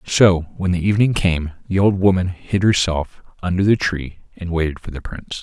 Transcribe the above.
So, when the evening came, the old woman hid herself under the tree and waited for the prince.